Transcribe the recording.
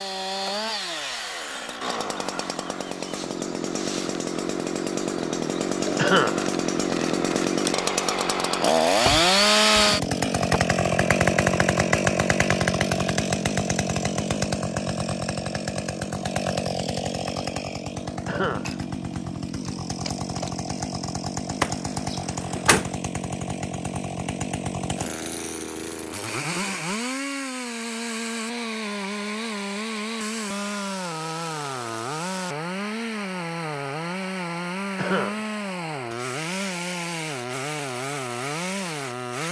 (no speech)